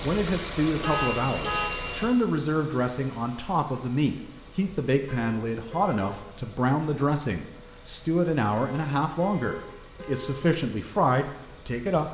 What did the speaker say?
When it has stewed a couple of hours, turn the reserve dressing on top of the meat. Heat the bake pan lid hot enough to brown the dressing. Stew it 1.5 hours longer. It's sufficiently fried. Take it up,